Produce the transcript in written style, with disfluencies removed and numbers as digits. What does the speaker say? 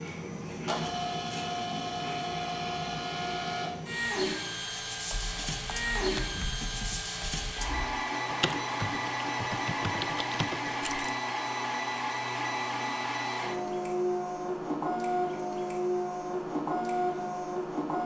(no speech)